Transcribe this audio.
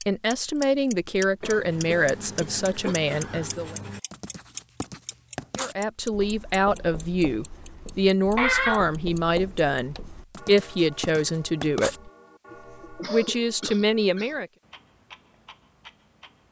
In estimating the character and merits of such a man as the late, we are apt to leave out of view the enormous harm he might have done if he had chosen to do it, which is to many Americans